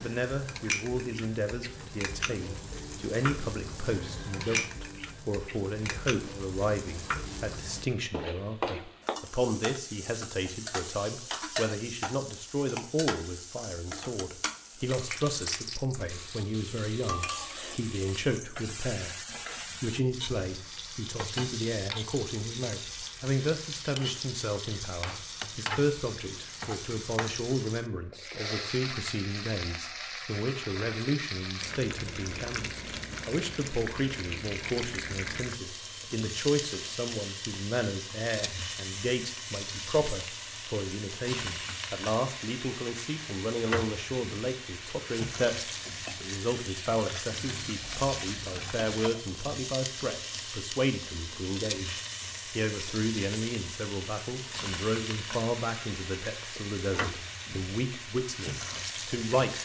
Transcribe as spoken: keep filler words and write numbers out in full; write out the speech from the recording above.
but never, with all his endeavours, could he attain to any public post in the government, or afford any hope of arriving at distinction thereafter. Upon this he hesitated for a time, whether he should not destroy them all with fire and sword. He lost Drusus at Pompeii when he was very young, he being choked with a pear, which in his play he tossed into the air and caught in his mouth. Having thus established himself in power, his first object was to abolish all remembrance of the two preceding days, in which a revolution in the state had been canvassed. I wish the poor creature was more cautious and attentive in the choice of someone whose manners, air, and gait might be proper for his imitation. At last, leaping from his seat and running along the shore of the lake with tottering steps, as a result of his foul excesses, he partly by fair words and partly by threats persuaded them to engage. He overthrew the enemy in several battles and drove them far back into the depths of the desert, in weak witness to right